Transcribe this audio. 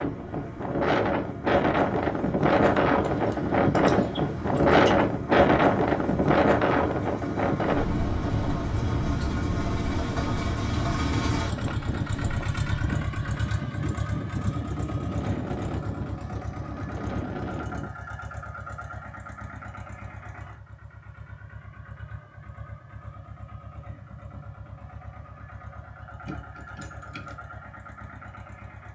(no speech)